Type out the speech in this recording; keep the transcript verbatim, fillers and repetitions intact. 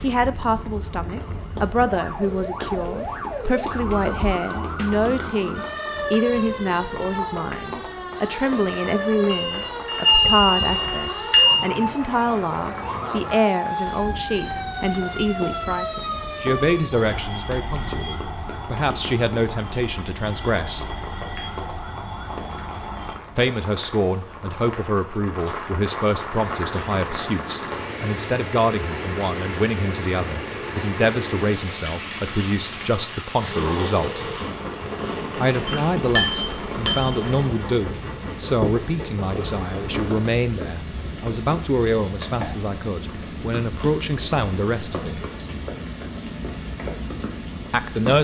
He had a passable stomach, a brother who was a cure, perfectly white hair, no teeth, either in his mouth or his mind, a trembling in every limb, a Picard accent, an infantile laugh, the air of an old sheep, and he was easily frightened. She obeyed his directions very punctually. Perhaps she had no temptation to transgress. Fame at her scorn and hope of her approval were his first prompters to higher pursuits, and instead of guarding him from one and winning him to the other, his endeavours to raise himself had produced just the contrary result. I had applied the last, and found that none would do, so, repeating my desire that she would remain there, I was about to hurry home as fast as I could, when an approaching sound arrested me. Back the nurse